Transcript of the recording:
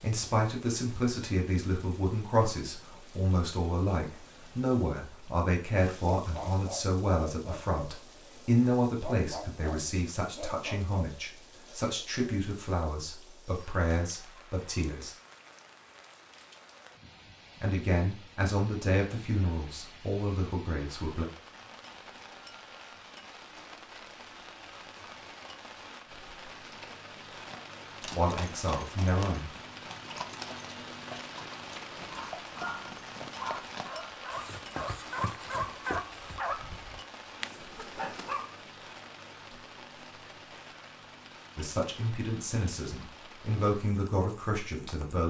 In spite of the simplicity of these little wooden crosses, almost all alike, nowhere are they cared for and honoured so well as at the front. In no other place could they receive such touching homage, such tribute of flowers, of prayers, of tears. And again, as on the day of the funerals, all the little graves were blessed. While exiled from their own. With such impudent cynicism, invoking the God of Christians in a Berlin